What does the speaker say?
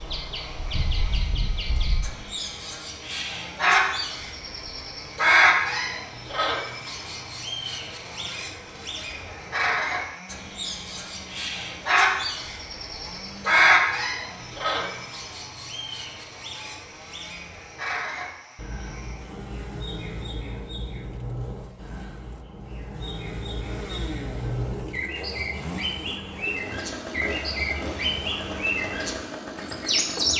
(no speech)